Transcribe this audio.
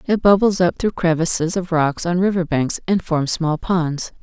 It bubbles up through crevices of rocks on riverbanks and forms small ponds.